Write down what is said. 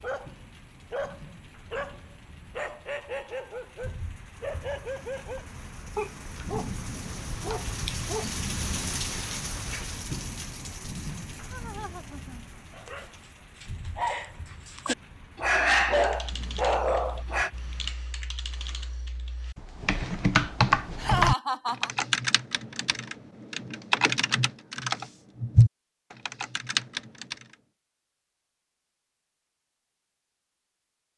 (no speech)